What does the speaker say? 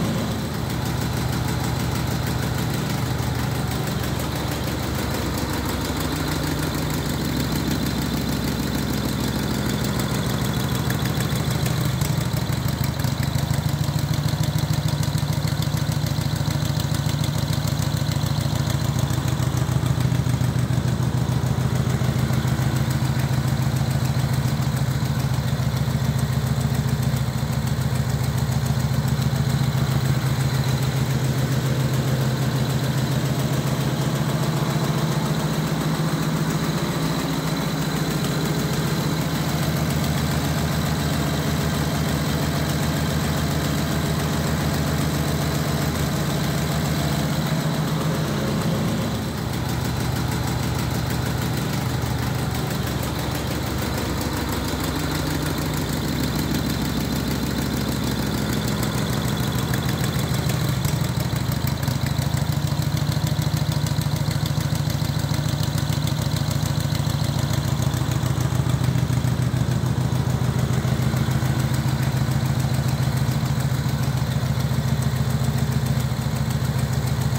(no speech)